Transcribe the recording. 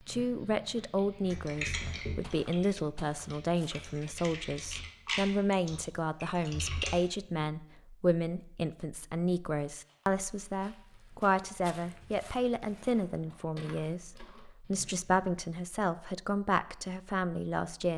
2 wretched old negroes would be in little personal danger from the soldiers. None remained to guard the homes with aged men, women, infants and negroes. Alice was there, quiet as ever, yet paler and thinner than in former years. Mistress Babington herself had gone back to her family last year.